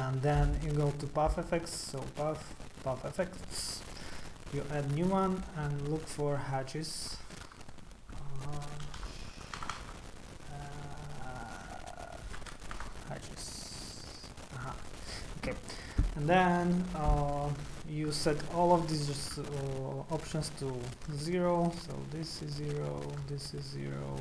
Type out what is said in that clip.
and then you go to path effects, so path effects, you add new one and look for hatches. Okay, and then you set all of these options to 0, so this is 0, this is 0,